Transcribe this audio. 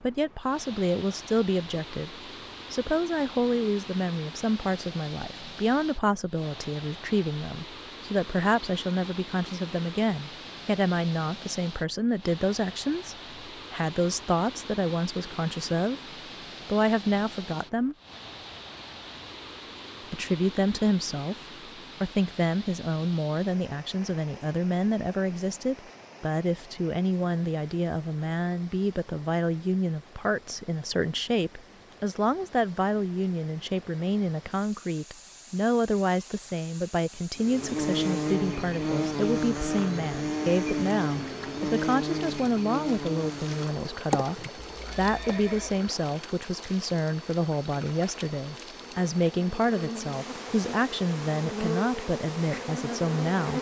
but yet possibly it will still be objected. Suppose I wholly lose the memory of some parts of my life, beyond a possibility of retrieving them, so that perhaps I shall never be conscious of them again. Yet am I not the same person that did those actions? Had those thoughts that I once was conscious of, though I have now forgot them? Attribute them to himself, or think them his own more than the actions of any other men that ever existed? But if to any one the idea of a man be but the vital union of parts in a certain shape, as long as that vital union and shape remain in a concrete, no otherwise the same but by a continued succession of fleeting particles, it will be the same man, gave but now. If the consciousness went along with the little finger when it was cut off, that would be the same self which was concerned for the whole body yesterday, as making part of itself, whose actions then it cannot but admit as its own now,